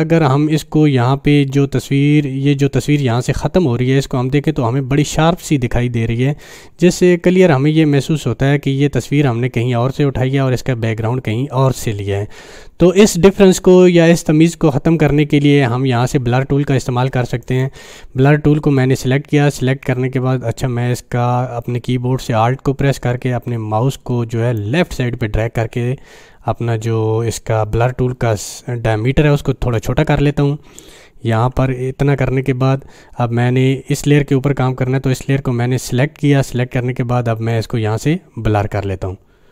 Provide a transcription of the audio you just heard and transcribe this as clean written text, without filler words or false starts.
अगर हम इसको यहाँ पे जो तस्वीर यहाँ से ख़त्म हो रही है इसको हम देखें तो हमें बड़ी शार्प सी दिखाई दे रही है, जिससे क्लियर हमें ये महसूस होता है कि ये तस्वीर हमने कहीं और से उठाई है और इसका बैकग्राउंड कहीं और से लिया है। तो इस डिफरेंस को या इस तमीज़ को ख़त्म करने के लिए हम यहाँ से ब्लर टूल का इस्तेमाल कर सकते हैं। ब्लर टूल को मैंने सिलेक्ट किया, सिलेक्ट करने के बाद अच्छा मैं इसका अपने कीबोर्ड से आल्ट को प्रेस करके अपने माउस को जो है लेफ़्ट साइड पे ड्रैग करके अपना जो इसका ब्लर टूल का डायमीटर है उसको थोड़ा छोटा कर लेता हूँ। यहाँ पर इतना करने के बाद अब मैंने इस लेयर के ऊपर काम करना है, तो इस लेयर को मैंने सिलेक्ट किया। सिलेक्ट करने के बाद अब मैं इसको यहाँ से ब्लर कर लेता हूँ।